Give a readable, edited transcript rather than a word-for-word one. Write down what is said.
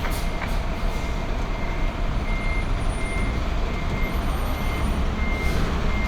(no speech)